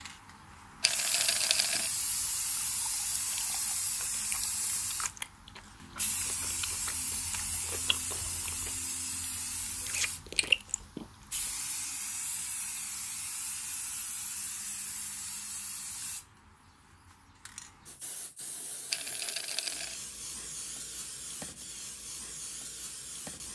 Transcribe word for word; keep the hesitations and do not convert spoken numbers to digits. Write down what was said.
(no speech)